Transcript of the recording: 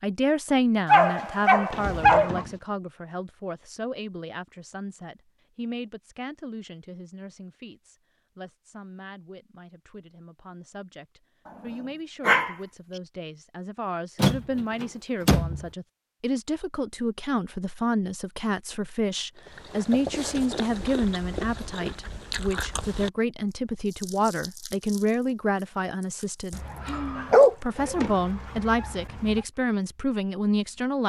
I dare say now, in that tavern parlour where the lexicographer held forth so ably after sunset, he made but scant allusion to his nursing feats, lest some mad wit might have twitted him upon the subject, for you may be sure that the wits of those days, as of ours, could have been mighty satirical on such a It is difficult to account for the fondness of cats for fish, as nature seems to have given them an appetite, which, with their great antipathy to water, they can rarely gratify unassisted. Professor Bohn, at Leipzig, made experiments proving that when the external